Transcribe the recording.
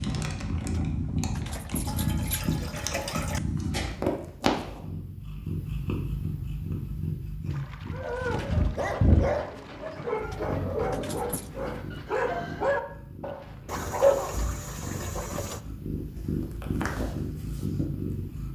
(no speech)